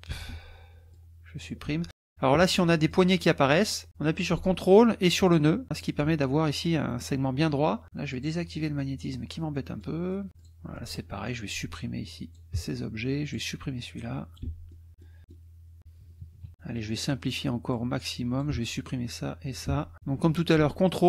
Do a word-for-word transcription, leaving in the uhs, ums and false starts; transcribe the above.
je supprime. Alors là, si on a des poignées qui apparaissent, on appuie sur contrôle et sur le nœud, ce qui permet d'avoir ici un segment bien droit. Là, je vais désactiver le magnétisme qui m'embête un peu. Voilà, c'est pareil, je vais supprimer ici ces objets, je vais supprimer celui-là. Allez, je vais simplifier encore au maximum, je vais supprimer ça et ça. Donc comme tout à l'heure, contrôle.